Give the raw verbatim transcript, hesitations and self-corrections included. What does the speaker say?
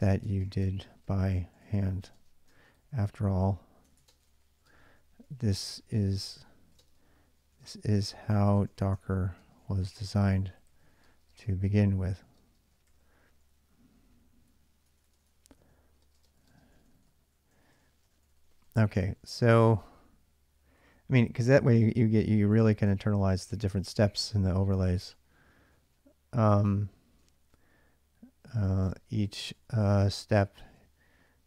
that you did by hand. After all, this is this is how Docker was designed to begin with. Okay, so I mean, because that way you, you get you really can internalize the different steps in the overlays. Um, uh, each uh, step